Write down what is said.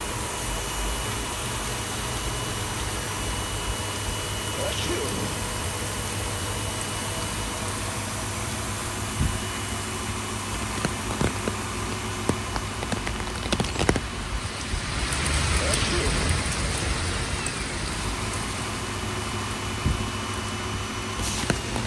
(no speech)